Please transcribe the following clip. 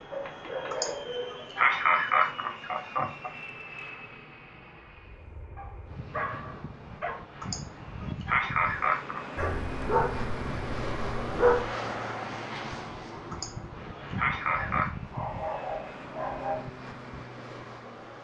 (no speech)